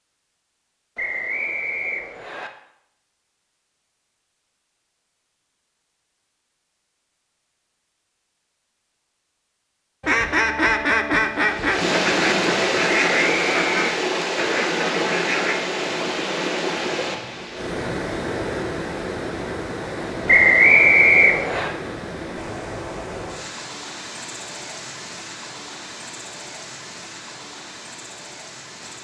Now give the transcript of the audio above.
(no speech)